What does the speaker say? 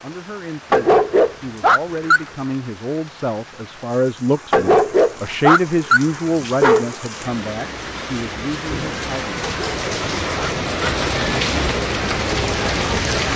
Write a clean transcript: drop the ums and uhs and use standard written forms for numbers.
Under her influence, he was already becoming his old self as far as looks went. A shade of his usual ruggedness had come back. He was losing his outlook.